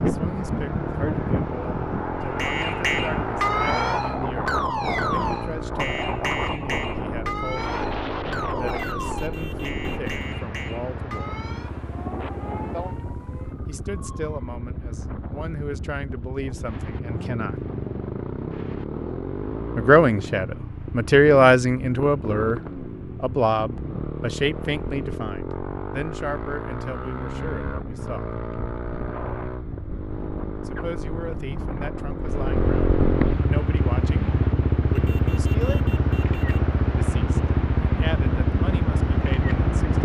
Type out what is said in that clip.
Swing his pick with hard to good ball to ramp the darkness in the earth. When he stretched to he had called that it was 7 feet thick from wall to wall. He stood still a moment as one who is trying to believe something and cannot. A growing shadow, materializing into a blur, a blob, a shape faintly defined, then sharper until we were sure of what we saw. Suppose you were a thief and that trunk was lying around, nobody watching. Wouldn't you steal it? Deceased. Added that the money must be paid within 6